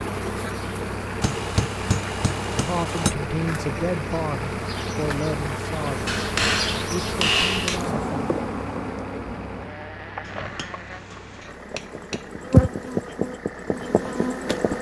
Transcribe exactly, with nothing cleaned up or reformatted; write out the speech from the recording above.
Coffin contains a dead body or lead and solid, which will change it off.